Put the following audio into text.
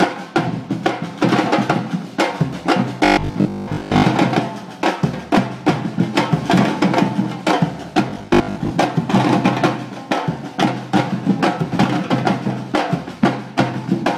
(no speech)